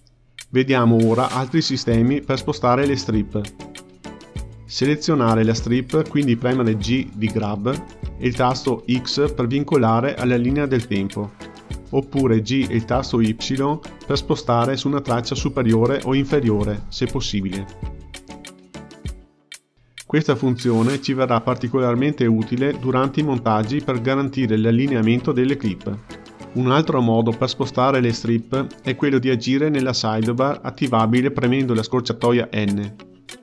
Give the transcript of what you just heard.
Vediamo ora altri sistemi per spostare le strip. Selezionare la strip, quindi premere G di grab e il tasto X per vincolare alla linea del tempo, oppure G e il tasto Y per spostare su una traccia superiore o inferiore, se possibile. Questa funzione ci verrà particolarmente utile durante i montaggi per garantire l'allineamento delle clip. Un altro modo per spostare le strip è quello di agire nella sidebar attivabile premendo la scorciatoia N.